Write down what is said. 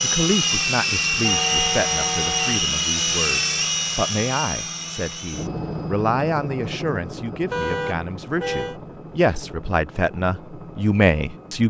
The Caliph was not displeased with Fetnah for the freedom of these words. "But may I," said he, "rely on the assurance you give me of Ganem's virtue?" "Yes," replied Fetnah, "you may.